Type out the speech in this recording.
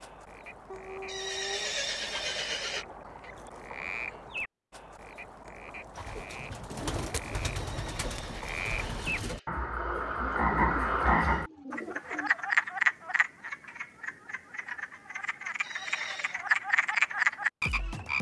(no speech)